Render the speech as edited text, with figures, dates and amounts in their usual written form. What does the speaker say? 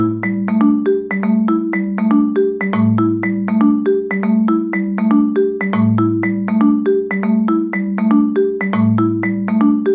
(no speech)